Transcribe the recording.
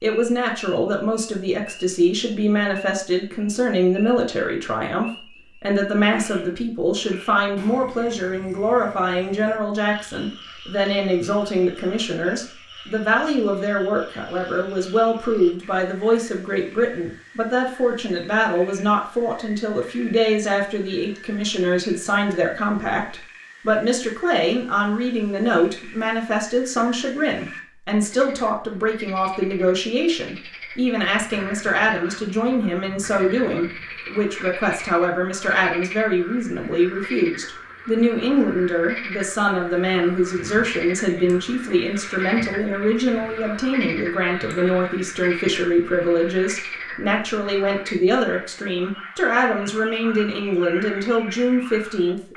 It was natural that most of the ecstasy should be manifested concerning the military triumph, and that the mass of the people should find more pleasure in glorifying General Jackson than in exalting the commissioners. The value of their work, however, was well proved by the voice of Great Britain, but that fortunate battle was not fought until a few days after the 8 commissioners had signed their compact. But Mr. Clay, on reading the note, manifested some chagrin, and still talked of breaking off the negotiation, even asking Mr. Adams to join him in so doing, which request, however, Mr. Adams very reasonably refused. The New Englander, the son of the man whose exertions had been chiefly instrumental in originally obtaining the grant of the northeastern fishery privileges, naturally went to the other extreme. Mr. Adams remained in England until June 15th,